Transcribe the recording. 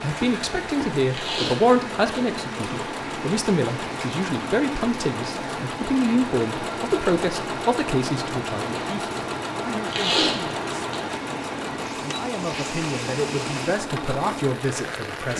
I've been expecting to hear that the warrant has been executed, but Mr. Miller is usually very punctilious in keeping me informed of the progress of the cases to which I am accused. I am of opinion that it would be best to put off your visit for the present.